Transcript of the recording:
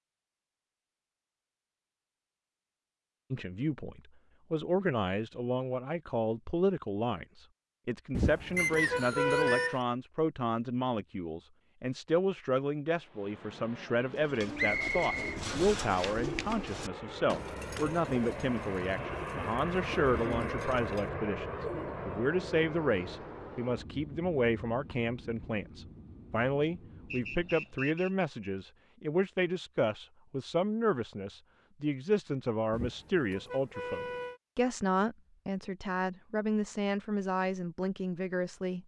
Ancient viewpoint was organized along what I called political lines. Its conception embraced nothing but electrons, protons, and molecules, and still was struggling desperately for some shred of evidence that thought, willpower, and consciousness of self were nothing but chemical reactions. The Hans are sure to launch reprisal expeditions. If we're to save the race, we must keep them away from our camps and plants. Finally, we've picked up 3 of their messages in which they discuss, with some nervousness, the existence of our mysterious ultraphone. Guess not, answered Tad, rubbing the sand from his eyes and blinking vigorously.